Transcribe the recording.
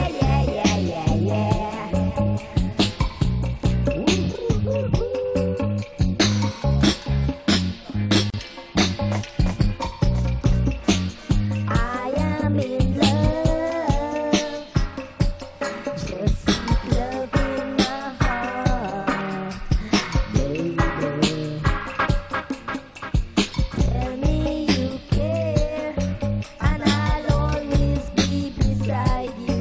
(no speech)